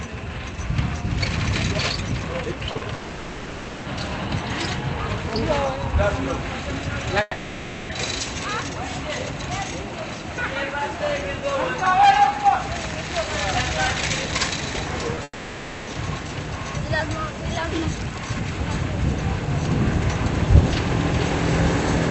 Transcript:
(no speech)